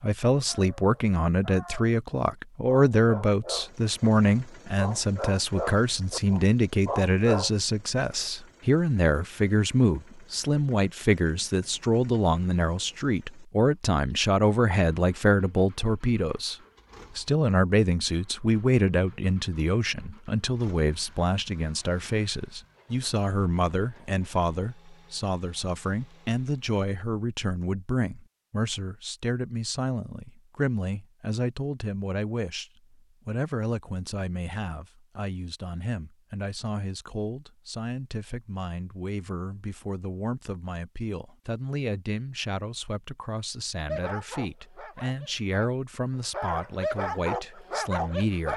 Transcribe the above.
I fell asleep working on it at 3 o'clock, or thereabouts, this morning, and some tests with Carson seem to indicate that it is a success. Here and there, figures moved, slim white figures that strolled along the narrow street, or at times shot overhead like veritable torpedoes. Still in our bathing suits, we waded out into the ocean until the waves splashed against our faces. You saw her mother and father, saw their suffering, and the joy her return would bring. Mercer stared at me silently, grimly, as I told him what I wished. Whatever eloquence I may have, I used on him, and I saw his cold, scientific mind waver before the warmth of my appeal. Suddenly a dim shadow swept across the sand at her feet, and she arrowed from the spot like a white, slim meteor.